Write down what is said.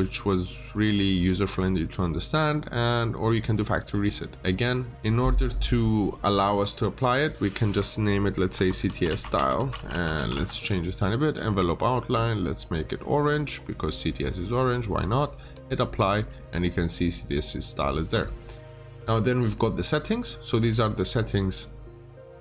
which was really user-friendly to understand, or you can do factory reset. Again, in order to allow us to apply it, we can just name it, let's say CTS style, and let's change this tiny bit. Envelope outline, let's make it orange because CTS is orange, why not? Hit apply, and you can see CTS style is there. Now then we've got the settings. So these are the settings